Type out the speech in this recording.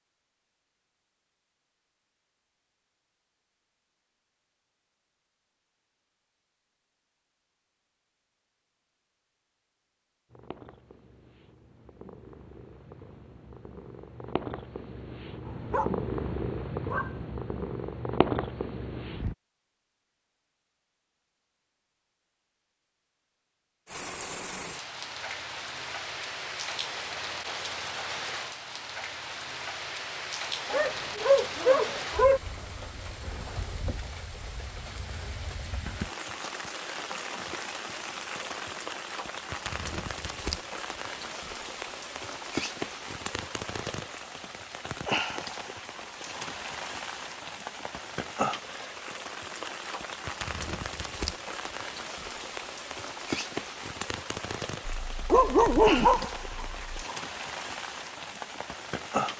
(no speech)